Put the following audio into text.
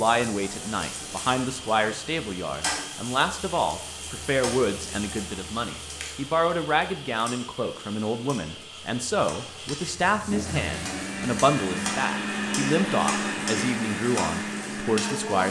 lie in wait at night, behind the squire's stable yard, and last of all, for fair woods and a good bit of money, he borrowed a ragged gown and cloak from an old woman, and so, with a staff in his hand and a bundle in his back, he limped off, as evening drew on, towards the squire's